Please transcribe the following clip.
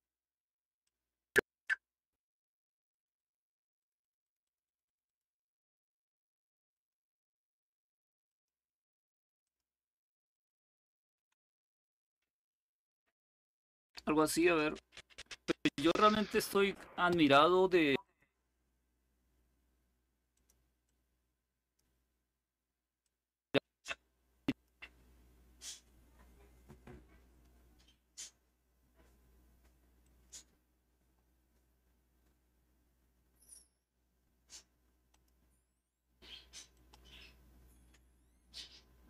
Algo así, a ver. Yo realmente estoy admirado de...